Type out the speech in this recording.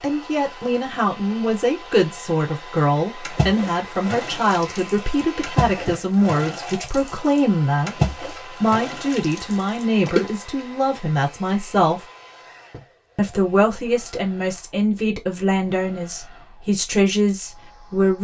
And yet Lena Houghton was a good sort of girl, and had from her childhood repeated the catechism words which proclaim that "my duty to my neighbour is to love him as myself." One of the wealthiest and most envied of landowners, his treasures were